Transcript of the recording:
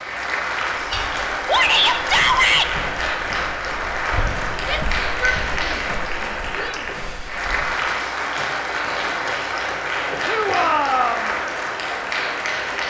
What are you doing?